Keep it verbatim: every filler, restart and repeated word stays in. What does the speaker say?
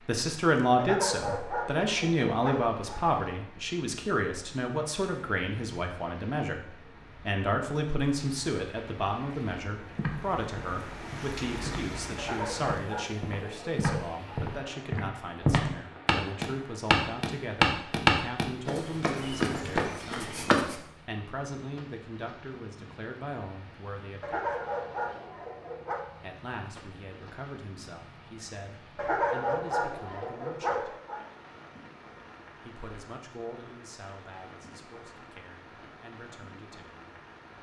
The sister-in-law did so, but as she knew Ali Baba's poverty, she was curious to know what sort of grain his wife wanted to measure, and artfully putting some suet at the bottom of the measure, brought it to her, with the excuse that she was sorry that she had made her stay so long, but that she could not find it sooner. When the troop was all got together, the captain told them to ease their return, and presently the conductor was declared by all worthy of death. At last, when he had recovered himself, he said, "And what is become of the merchant?" He put as much gold in his saddlebag as his horse could carry, and returned to town.